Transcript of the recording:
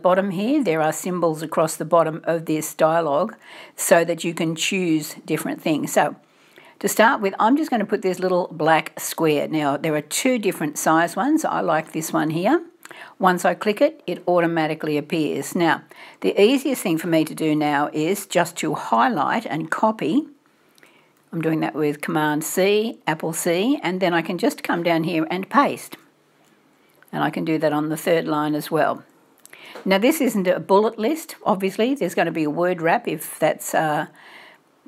Bottom here, there are symbols across the bottom of this dialogue so that you can choose different things. So to start with, I'm just going to put this little black square. Now, there are two different size ones. I like this one here. Once I click it, it automatically appears. Now, the easiest thing for me to do now is just to highlight and copy. I'm doing that with Command C, Apple C, and then I can just come down here and paste. And I can do that on the third line as well. Now, this isn't a bullet list, obviously. There's going to be a word wrap if that's